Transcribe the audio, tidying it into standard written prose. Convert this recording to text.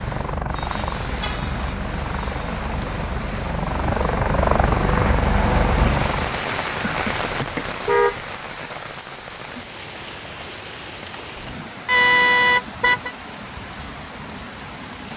(no speech)